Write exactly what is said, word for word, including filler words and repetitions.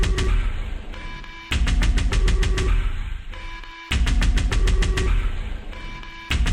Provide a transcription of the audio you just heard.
(no speech)